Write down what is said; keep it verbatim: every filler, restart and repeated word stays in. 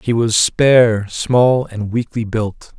He was spare, small, and weakly built.